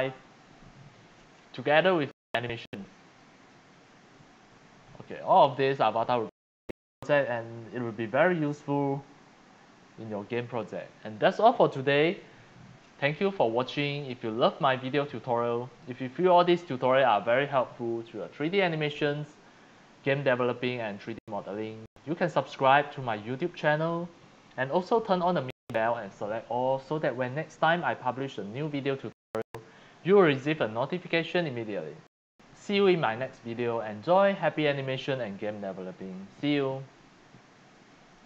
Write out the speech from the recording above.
together with the animation. Okay, all of this avatar will be project, and it will be very useful in your game project. And that's all for today. Thank you for watching. If you love my video tutorial, if you feel all these tutorials are very helpful to your 3D animations, game developing, and 3D modeling, you can subscribe to my YouTube channel and also turn on the bell and select all, so that when next time I publish a new video tutorial, you will receive a notification immediately. See you in my next video. Enjoy happy animation and game developing. See you.